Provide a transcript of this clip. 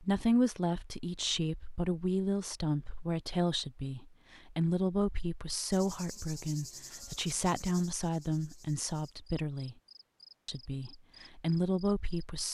Nothing was left to each sheep but a wee little stump where a tail should be, and Little Bo Peep was so heartbroken that she sat down beside them and sobbed bitterly.